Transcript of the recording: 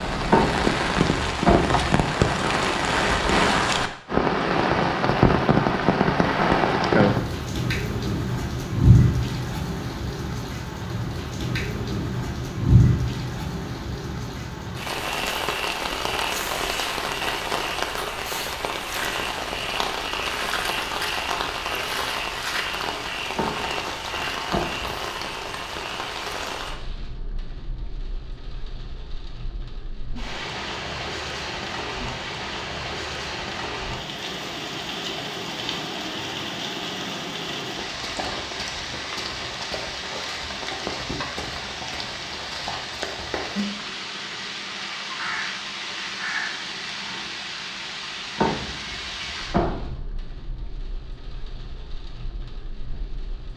(no speech)